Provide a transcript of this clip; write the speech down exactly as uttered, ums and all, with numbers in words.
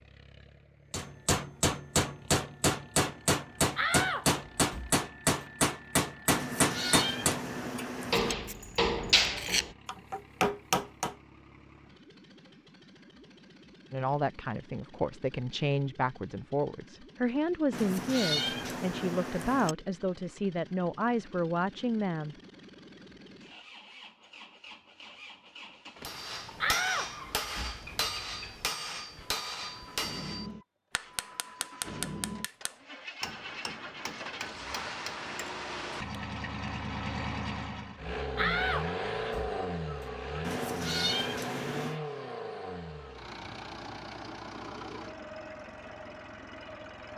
And all that kind of thing, of course. They can change backwards and forwards. Her hand was in his, and she looked about as though to see that no eyes were watching them.